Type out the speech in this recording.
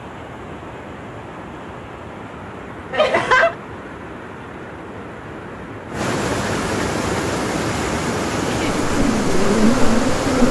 (no speech)